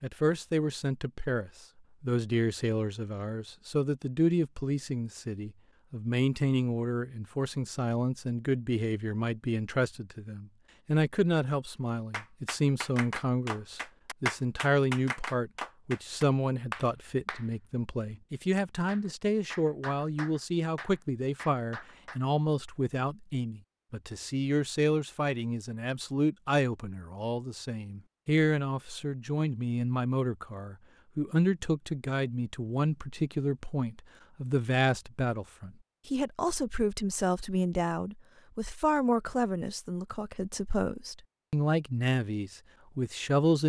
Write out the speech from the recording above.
At first they were sent to Paris, those dear sailors of ours, so that the duty of policing the city, of maintaining order, enforcing silence and good behavior might be entrusted to them. And I could not help smiling. It seemed so incongruous, this entirely new part which someone had thought fit to make them play. If you have time to stay a short while, you will see how quickly they fire, and almost without aiming. But to see your sailors fighting is an absolute eye-opener all the same. Here an officer joined me in my motor car, who undertook to guide me to one particular point of the vast battlefront. He had also proved himself to be endowed with far more cleverness than Lecoq had supposed. Like navvies, with shovels